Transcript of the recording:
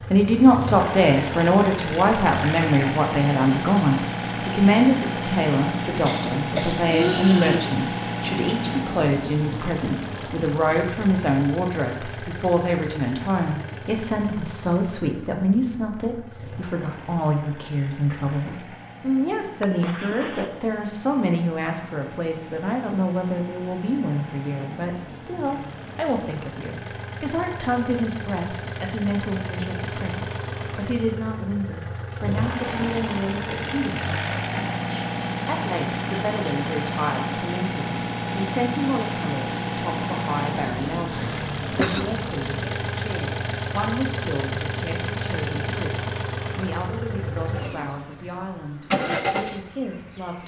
And he did not stop there, for in order to wipe out the memory of what they had undergone, he commanded that the tailor, the doctor, the purveyor, and the merchant should each be clothed in his presence with a robe from his own wardrobe, before they returned home. Its scent was so sweet that when you smelt it you forgot all your cares and troubles. "Yes," said the Emperor, "but there are so many who ask for a place that I don't know whether there will be one for you, but still I will think of you." His heart tugged at his breast as he mentally measured the tramp, but he did not linger, for now the two young ladies repeated their first match. At length the Bedouin grew tired of tormenting him, and sent him on a camel to the top of a high barren mountain, where he left him to take his chance. One was filled with carefully chosen fruits, and the other with exotic flowers of the island. It was his love